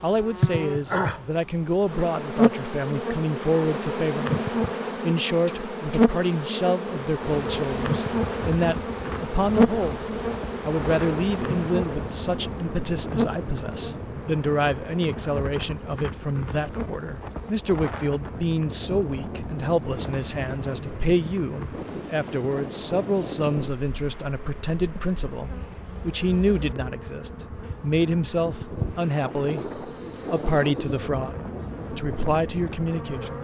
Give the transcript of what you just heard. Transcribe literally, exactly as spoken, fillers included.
All I would say is that I can go abroad without your family coming forward to favor me. In short, with a parting shove of their cold shoulders. And that, upon the whole, I would rather leave England with such impetus as I possess, than derive any acceleration of it from that quarter. Mister Wickfield being so weak and helpless in his hands as to pay you, afterwards, several sums of interest on a pretended principal, which he knew did not exist, made himself, unhappily, a party to the fraud. To reply to your communication.